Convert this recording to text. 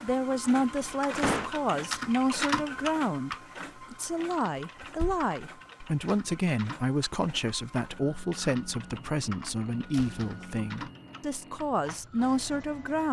There was not the slightest cause, no sort of ground. It's a lie, a lie. And once again I was conscious of that awful sense of the presence of an evil thing. This cause, no sort of ground.